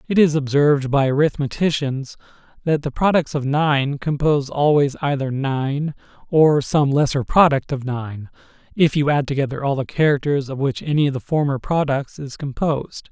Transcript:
It is observed by arithmeticians that the products of 9 compose always either 9 or some lesser product of 9, if you add together all the characters of which any of the former products is composed.